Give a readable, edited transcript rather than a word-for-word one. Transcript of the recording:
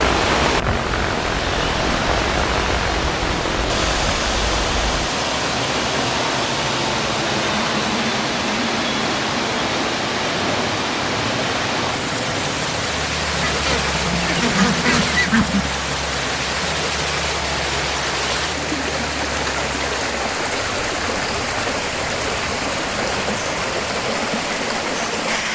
(no speech)